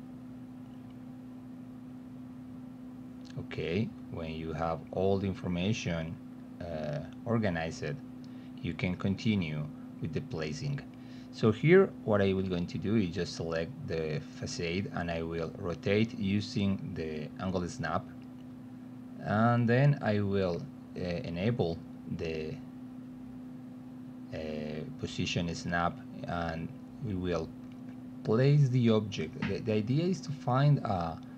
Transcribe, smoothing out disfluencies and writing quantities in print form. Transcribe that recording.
Okay, when you have all the information organized, you can continue with the placing. So here what I will going to do is just select the facade and I will rotate using the angle snap, and then I will enable the position snap, and we will place the object. The idea is to find a